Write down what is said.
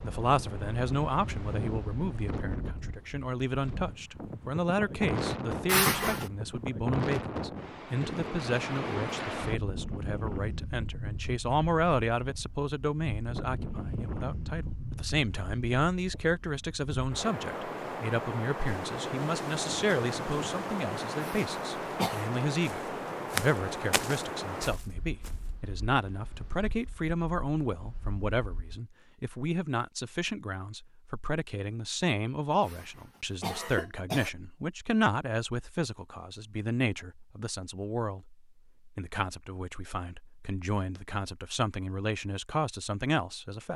The philosopher, then, has no option whether he will remove the apparent contradiction or leave it untouched, for in the latter case, the theory respecting this would be bonum Bacon's, into the possession of which the fatalist would have a right to enter and chase all morality out of its supposed domain as occupying it without title. At the same time, beyond these characteristics of his own subject, made up of mere appearances, he must necessarily suppose something else as their basis, namely his ego, whatever its characteristics in itself may be. It is not enough to predicate freedom of our own will, from whatever reason, if we have not sufficient grounds for predicating the same of all rational, which is this third cognition, which cannot, as with physical causes, be the nature of the sensible world, in the concept of which we find conjoined the concept of something in relation as cause to something else as effect.